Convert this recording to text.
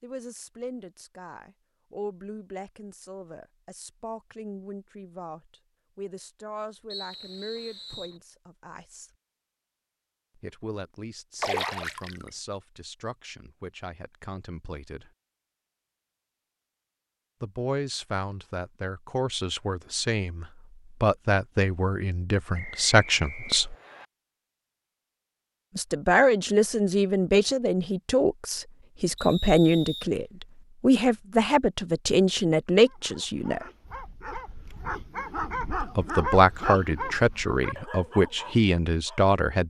There was a splendid sky, all blue, black and silver, a sparkling wintry vault, where the stars were like a myriad points of ice. It will at least save me from the self-destruction which I had contemplated. The boys found that their courses were the same, but that they were in different sections. Mr. Burridge listens even better than he talks, his companion declared. We have the habit of attention at lectures, you know. Of the black-hearted treachery of which he and his daughter had